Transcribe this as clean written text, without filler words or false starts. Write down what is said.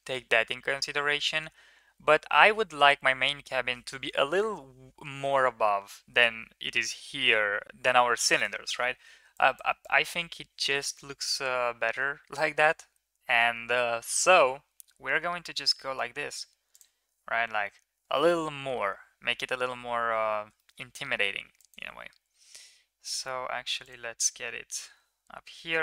take that in consideration. But I would like my main cabin to be a little more above than it is here, than our cylinders, right? I think it just looks better like that. And so we're going to just go like this, right? Like a little more, make it a little more intimidating in a way. So actually let's get it up here.